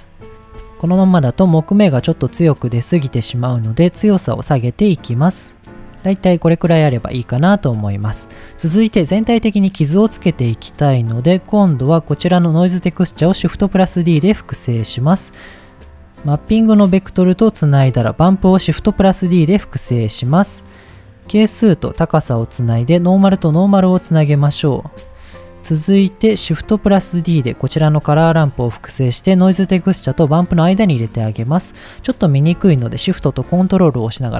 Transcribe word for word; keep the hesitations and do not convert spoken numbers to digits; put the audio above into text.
このままだと木目がちょっと強く出過ぎてしまうので強さを下げていきます。だいたいこれくらいあればいいかなと思います。続いて全体的に傷をつけていきたいので、今度はこちらのノイズテクスチャを シフトプラスディー で複製します。マッピングのベクトルとつないだらバンプを シフトプラスディー で複製します。係数と高さをつないでノーマルとノーマルをつなげましょう。続いて シフトプラスディー でこちらのカラーランプを複製してノイズテクスチャとバンプの間に入れてあげます。ちょっと見にくいのでシフトとコントロールを押しなが